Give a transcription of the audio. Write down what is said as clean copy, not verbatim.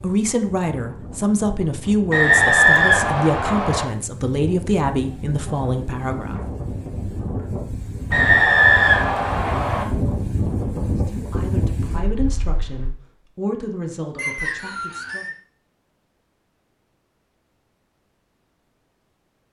A recent writer sums up in a few words the status and the accomplishments of the Lady of the Abbey in the following paragraph. Either to private instruction or to the result of a protracted struggle.